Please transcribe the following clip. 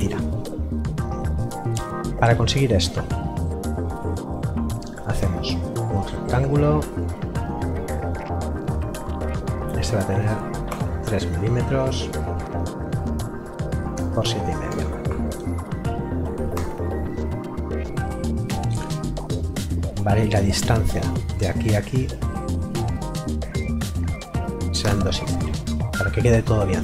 Tira. Para conseguir esto, hacemos un rectángulo. Este va a tener 3 milímetros por 7,5. Vale, y la distancia de aquí a aquí serán 2,5, para que quede todo bien